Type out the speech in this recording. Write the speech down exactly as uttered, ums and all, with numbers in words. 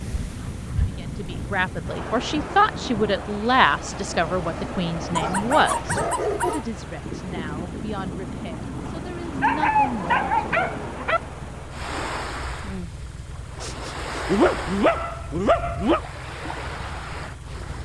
Began to beat rapidly, for she thought she would at last discover what the Queen's name was. But it is wrecked now, beyond repair, so there is nothing more to do.